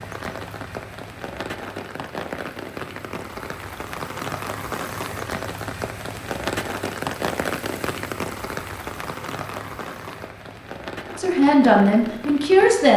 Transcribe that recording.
Puts her hand on them and cures them.